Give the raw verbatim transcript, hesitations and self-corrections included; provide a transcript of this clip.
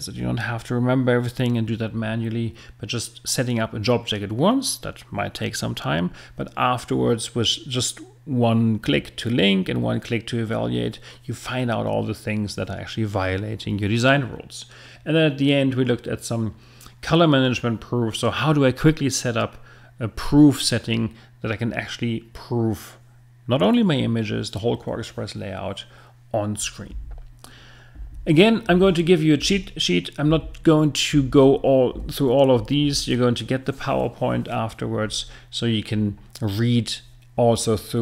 So you don't have to remember everything and do that manually, but just setting up a job jacket once, that might take some time, but afterwards with just one click to link and one click to evaluate, you find out all the things that are actually violating your design rules. And then at the end, we looked at some color management proofs. So how do I quickly set up a proof setting that I can actually proof not only my images, the whole QuarkXPress layout on screen. Again, I'm going to give you a cheat sheet. I'm not going to go all through all of these. You're going to get the PowerPoint afterwards, so you can read also through